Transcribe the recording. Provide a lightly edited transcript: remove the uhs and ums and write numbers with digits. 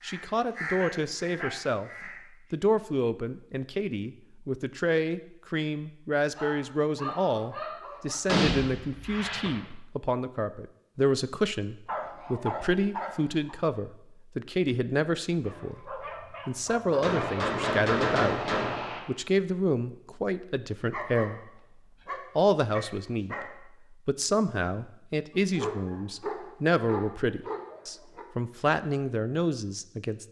She caught at the door to save herself. The door flew open, and Katie, with the tray, cream, raspberries, rose and all, descended in a confused heap upon the carpet. There was a cushion with a pretty fluted cover that Katie had never seen before, and several other things were scattered about, which gave the room quite a different air. All the house was neat, but somehow Aunt Izzie's rooms never were pretty, from flattening their noses against